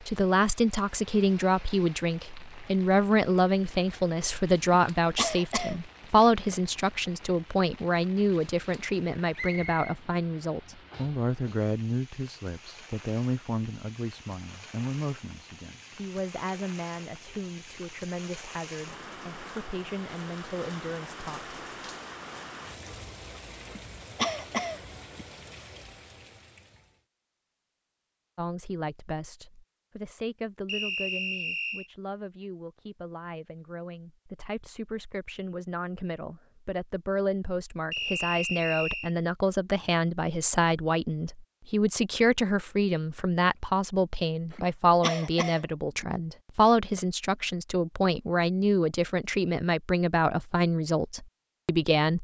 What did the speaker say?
to the last intoxicating drop he would drink, in reverent loving thankfulness for the draught vouchsafed him, followed his instructions to a point where I knew a different treatment might bring about a fine result. Old Arthur Grad moved his lips, but they only formed an ugly smile, and were motionless again. He was as a man attuned to a tremendous hazard, anticipation and mental endurance taut. Songs he liked best. For the sake of the little good in me, which love of you will keep alive and growing. The typed superscription was non-committal, but at the Berlin postmark his eyes narrowed and the knuckles of the hand by his side whitened. He would secure to her freedom from that possible pain by following the inevitable trend. Followed his instructions to a point where I knew a different treatment might bring about a fine result. He began,